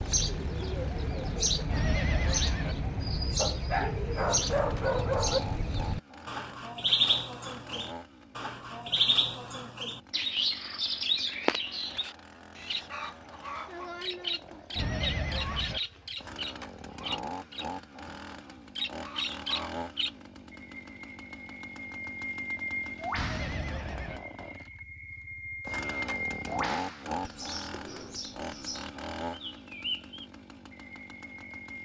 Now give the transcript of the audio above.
(no speech)